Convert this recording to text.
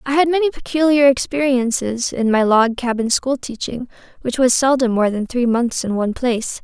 I had many peculiar experiences in my log cabin school teaching, which was seldom more than 3 months in one place.